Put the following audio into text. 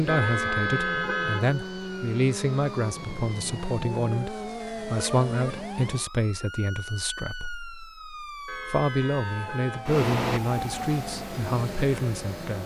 I hesitated, and then, releasing my grasp upon the supporting ornament, I swung out into space at the end of the strap. Far below me lay the brilliantly lighted streets and hard pavements out there.